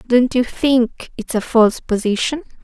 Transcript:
Don't you think it's a false position?